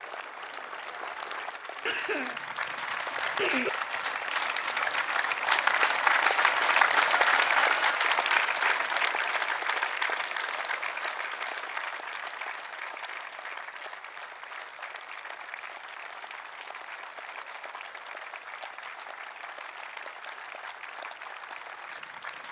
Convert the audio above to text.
(no speech)